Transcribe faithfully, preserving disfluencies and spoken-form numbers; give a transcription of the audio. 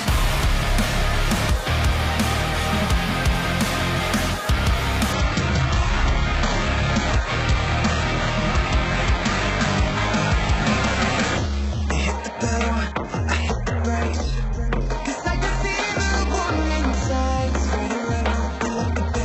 (no speech)